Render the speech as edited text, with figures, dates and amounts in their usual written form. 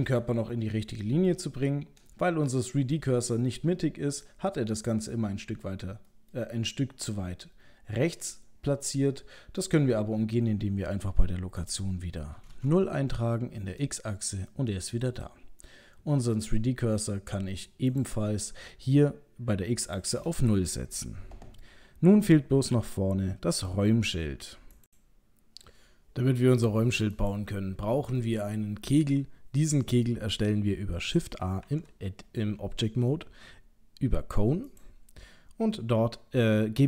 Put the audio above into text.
den Körper noch in die richtige Linie zu bringen. Weil unser 3D-Cursor nicht mittig ist, hat er das Ganze immer ein Stück zu weit rechts platziert. Das können wir aber umgehen, indem wir einfach bei der Lokation wieder 0 eintragen in der X-Achse und er ist wieder da. Unseren 3D-Cursor kann ich ebenfalls hier bei der X-Achse auf 0 setzen. Nun fehlt bloß noch vorne das Räumschild. Damit wir unser Räumschild bauen können, brauchen wir einen Kegel. Diesen Kegel erstellen wir über Shift-A im Object Mode, über Cone und dort geben